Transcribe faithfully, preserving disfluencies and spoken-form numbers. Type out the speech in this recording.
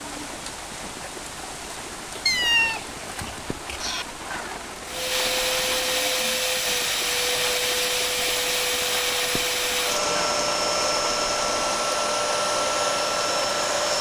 (no speech)